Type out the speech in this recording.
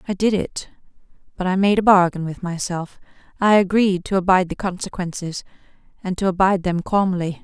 I did it, but I made a bargain with myself. I agreed to abide the consequences, and to abide them calmly.